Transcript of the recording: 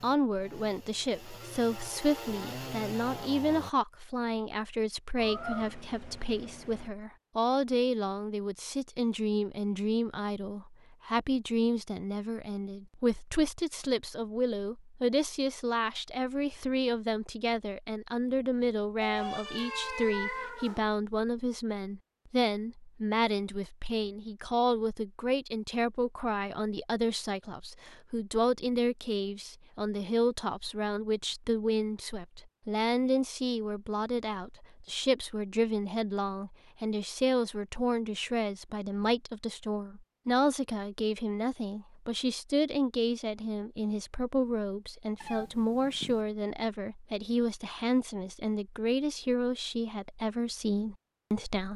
Onward went the ship, so swiftly that not even a hawk flying after its prey could have kept pace with her. All day long they would sit and dream idle, happy dreams that never ended. With twisted slips of willow, Odysseus lashed every 3 of them together, and under the middle ram of each 3 he bound one of his men. Then, maddened with pain, he called with a great and terrible cry on the other Cyclops, who dwelt in their caves on the hilltops round which the wind swept. Land and sea were blotted out, the ships were driven headlong, and their sails were torn to shreds by the might of the storm. Nausicaa gave him nothing, but she stood and gazed at him in his purple robes, and felt more sure than ever that he was the handsomest and the greatest hero she had ever seen. Down.